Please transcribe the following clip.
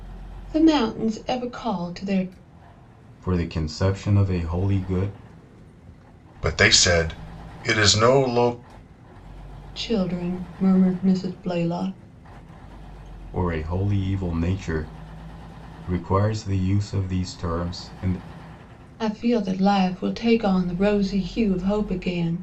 the mountains ever call to their for the conception of a holy good? But they said, it is no children, murmured Mrs. Blaylock. Or a wholly evil nature requires the use of these terms, and I feel that life will take on the rosy hue of hope again.